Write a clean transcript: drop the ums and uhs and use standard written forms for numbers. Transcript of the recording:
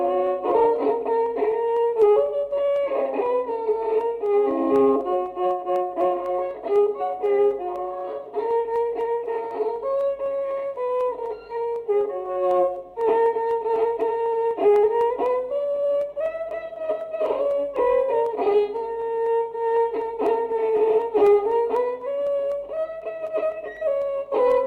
(no speech)